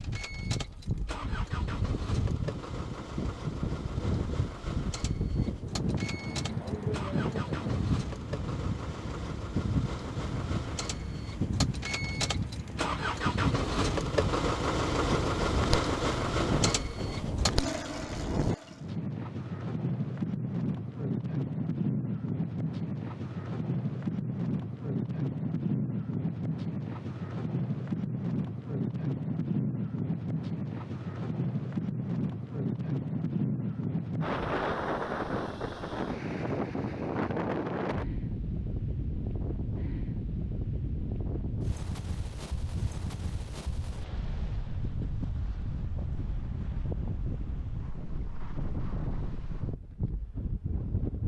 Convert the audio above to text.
(no speech)